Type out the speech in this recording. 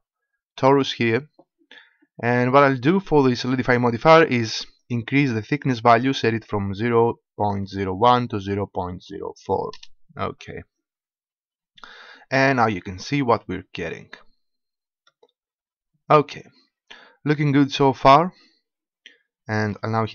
torus here, and what I'll do for the solidify modifier is increase the thickness value, set it from 0.01 to 0.04. okay, and now you can see what we're getting. Okay, looking good so far, and I'll now